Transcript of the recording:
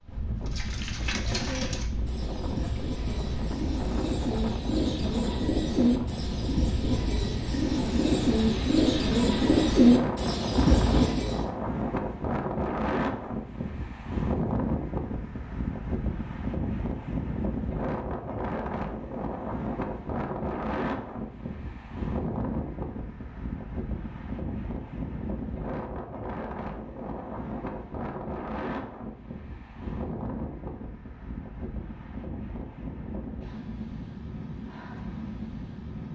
(no speech)